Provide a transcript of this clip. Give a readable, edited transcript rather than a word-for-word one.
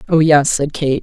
"Oh, yes," said Kate.